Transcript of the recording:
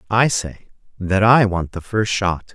I say that I want the first shot.